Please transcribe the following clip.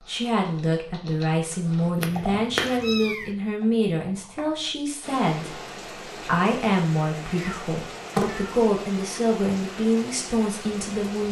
She had looked at the rising moon and then she had looked in her mirror and still she said, I am more beautiful. Out the gold and the silver and the gleaming stones into the moon